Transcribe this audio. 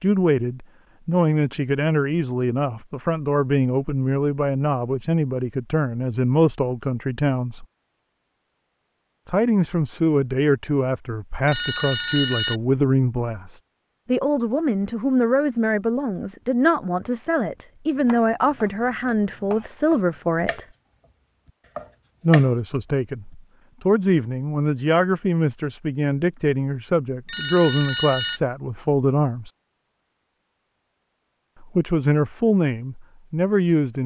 Jude waited, knowing that she could enter easily enough, the front door being opened merely by a knob which anybody could turn, as in most old country towns. Tidings from Sue a day or two after passed across Jude like a withering blast. The old woman to whom the rosemary belongs did not want to sell it, even though I offered her a handful of silver for it. No notice was taken. Towards evening, when the geography mistress began dictating her subject, the girls in the class sat with folded arms, which was in her full name, never used in